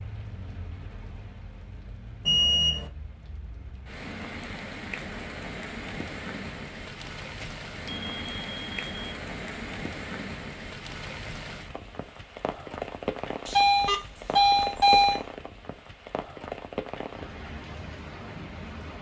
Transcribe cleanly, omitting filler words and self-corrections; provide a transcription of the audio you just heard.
(no speech)